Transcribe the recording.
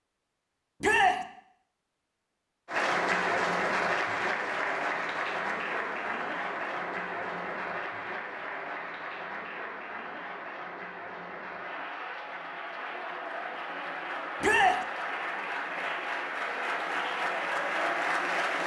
(no speech)